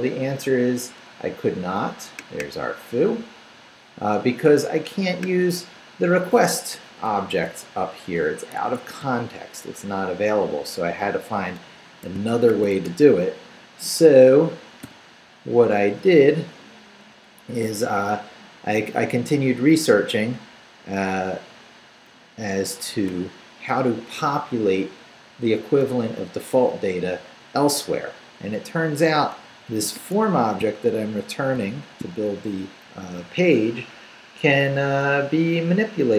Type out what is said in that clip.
The answer is I could not. There's our foo. Because I can't use the request object up here. It's out of context. It's not available. So I had to find another way to do it. So what I did is I continued researching as to how to populate the equivalent of default data elsewhere. And it turns out this form object that I'm returning to build the page can be manipulated.